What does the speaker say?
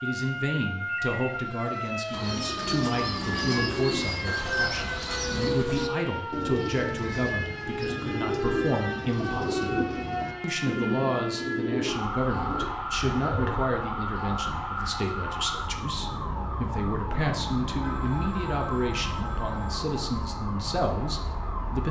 It is in vain to hope to guard against events too mighty for human foresight or precaution, and it would be idle to object to a government because it could not perform impossibility. The execution of the laws of the national government should not require the intervention of the state legislatures. If they were to pass into immediate operation upon the citizens themselves, the